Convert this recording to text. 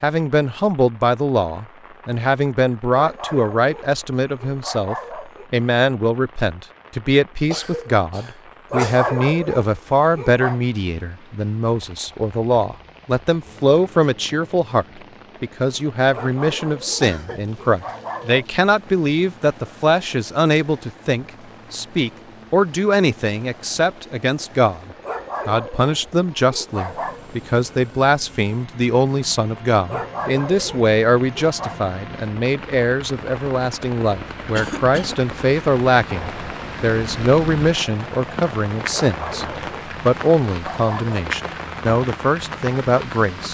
having been humbled by the law, and having been brought to a right estimate of himself, a man will repent. To be at peace with God, we have need of a far better mediator than Moses or the law. Let them flow from a cheerful heart, because you have remission of sin in Christ. They cannot believe that the flesh is unable to think, speak, or do anything except against God. God punished them justly, because they blasphemed the only Son of God. In this way are we justified and made heirs of everlasting life. Where Christ and faith are lacking, there is no remission or covering of sins, but only condemnation. Know the first thing about grace.